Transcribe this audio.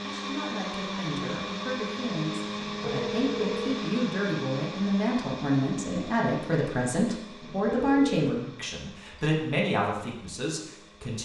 I'd not like to offend her or hurt your feelings, but I think we'll keep you, Dirty Boy, in the mantle ornaments in the attic for the present, or the barn chamber. That it many other thicknesses